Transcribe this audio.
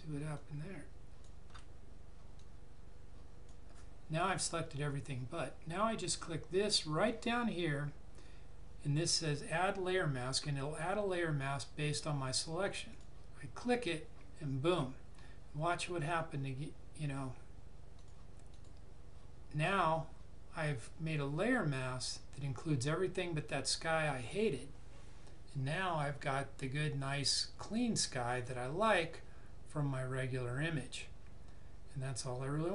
do it up in there. Now I've selected everything, but now I just click this right down here, and this says add layer mask, and it'll add a layer mask based on my selection. I click it, and boom. Watch what happened, you know. Now I've made a layer mask that includes everything but that sky I hated. And now I've got the good, nice, clean sky that I like from my regular image. And that's all I really want.